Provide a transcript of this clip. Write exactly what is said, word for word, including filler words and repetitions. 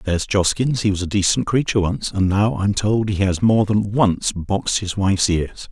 There's Joskins, he was a decent creature once, and now I'm told he has more than once boxed his wife's ears.